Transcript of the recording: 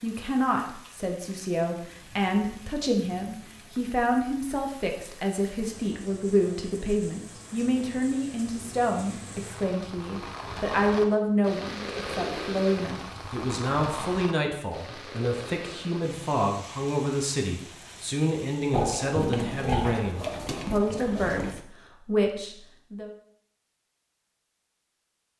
"You cannot," said Soussio, and, touching him, he found himself fixed as if his feet were glued to the pavement. "You may turn me into stone," exclaimed he, "but I will love no one except Florina." It was now fully nightfall, and a thick, humid fog hung over the city, soon ending in settled and heavy rain, composed of birds, which, though